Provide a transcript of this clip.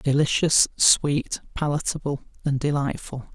delicious, sweet, palatable and delightful.